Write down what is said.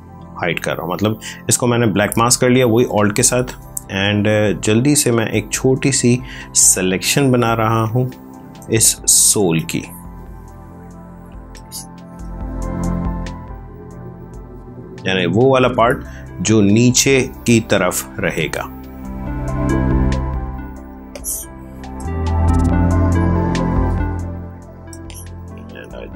Hide कर रहा हूँ, मतलब इसको मैंने ब्लैक मास्क कर लिया वही ऑल्ट के साथ। एंड जल्दी से मैं एक छोटी सी सिलेक्शन बना रहा हूँ इस सोल की। यानी वो वाला पार्ट जो नीचे की तरफ रहेगा।